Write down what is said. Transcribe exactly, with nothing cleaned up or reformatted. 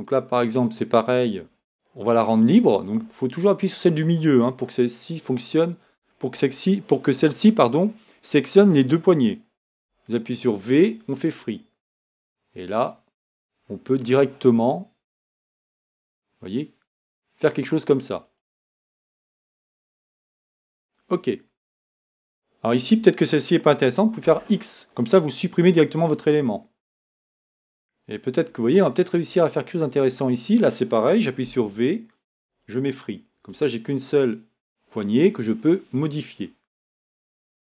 Donc là, par exemple, c'est pareil. On va la rendre libre. Donc, il faut toujours appuyer sur celle du milieu hein, pour que celle-ci fonctionne, pour que celle-ci, pour que celle-ci, pardon, sectionne les deux poignées. Vous appuyez sur V, on fait free. Et là, on peut directement, vous voyez, faire quelque chose comme ça. OK. Alors ici, peut-être que celle-ci n'est pas intéressante. Vous pouvez faire X. Comme ça, vous supprimez directement votre élément. Et peut-être que vous voyez, on va peut-être réussir à faire quelque chose d'intéressant ici. Là, c'est pareil. J'appuie sur V. Je mets free. Comme ça, j'ai qu'une seule poignée que je peux modifier.